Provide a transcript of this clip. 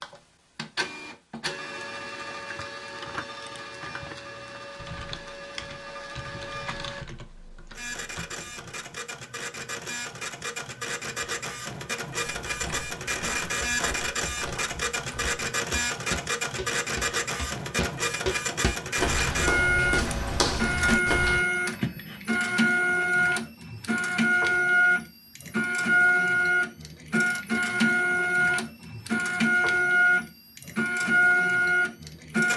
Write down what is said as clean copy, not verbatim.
(no speech)